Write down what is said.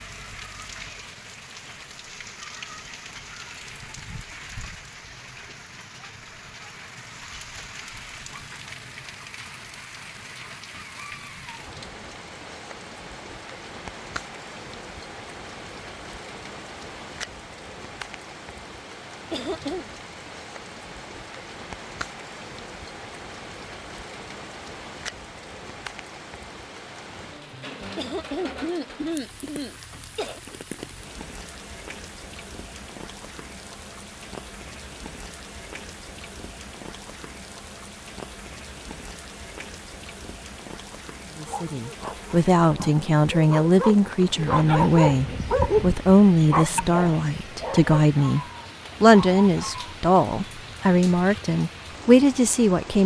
City, without encountering a living creature on my way, with only the starlight to guide me. London is dull, I remarked, and waited to see what came